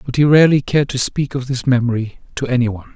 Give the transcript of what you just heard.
but he rarely cared to speak of this memory to anyone.